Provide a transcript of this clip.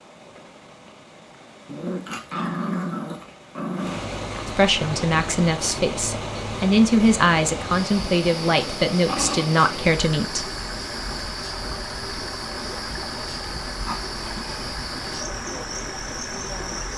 Expression to Maxineff's face, and into his eyes a contemplative light that Noakes did not care to meet.